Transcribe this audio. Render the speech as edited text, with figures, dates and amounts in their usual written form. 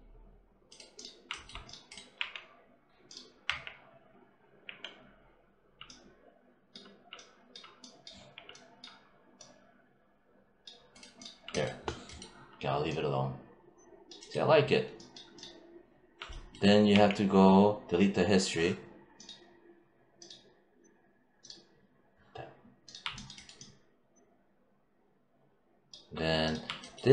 There. Okay, I'll leave it alone. See, I like it. Then you have to go delete the history. Then